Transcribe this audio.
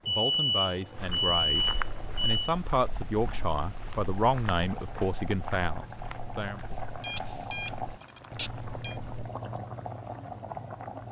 Bolton Bays and Grays, and in some parts of Yorkshire by the wrong name of Corsican fowls. They are